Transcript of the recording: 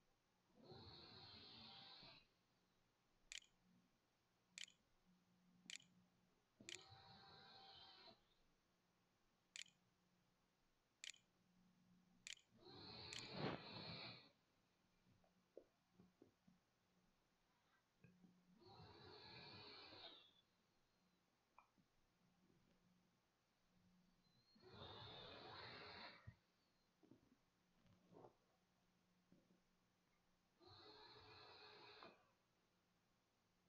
(no speech)